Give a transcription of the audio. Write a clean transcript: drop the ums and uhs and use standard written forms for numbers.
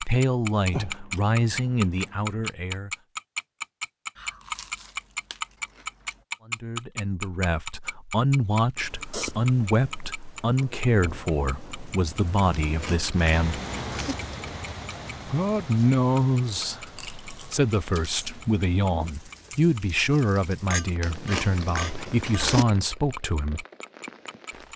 pale light rising in the outer air, plundered and bereft, unwatched, unwept, uncared for, was the body of this man. God knows, said the first with a yawn. You'd be surer of it, my dear, returned Bob, if you saw and spoke to him.